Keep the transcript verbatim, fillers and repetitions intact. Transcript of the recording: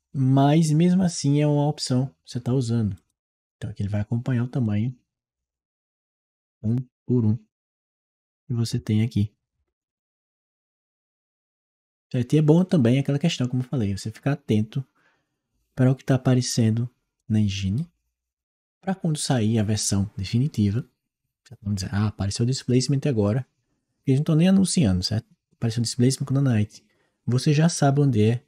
mas mesmo assim é uma opção que você está usando. Então aqui ele vai acompanhar o tamanho um por um que você tem aqui. Certo? E é bom também aquela questão, como eu falei, você ficar atento para o que está aparecendo na engine, para quando sair a versão definitiva, você não dizer, ah, apareceu o displacement agora, eles não estão nem anunciando, certo? Apareceu o displacement com Nanite. Você já sabe onde é